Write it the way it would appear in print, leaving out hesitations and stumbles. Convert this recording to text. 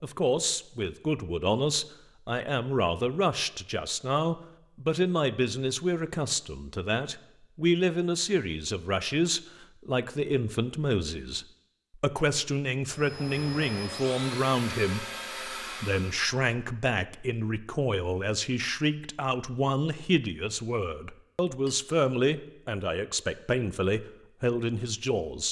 Of course, with Goodwood on us, I am rather rushed just now, but in my business we're accustomed to that. We live in a series of rushes, like the infant Moses. A questioning, threatening ring formed round him, then shrank back in recoil as he shrieked out one hideous word. Gold was firmly, and I expect painfully, held in his jaws.